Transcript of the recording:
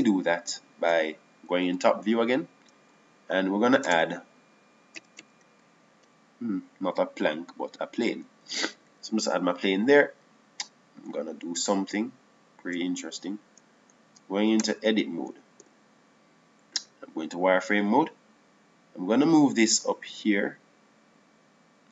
do that by going in top view again, and we're gonna add not a plank but a plane. So I'm just add my plane there. I'm gonna do something pretty interesting. Going into edit mode, I'm going to wireframe mode. I'm gonna move this up here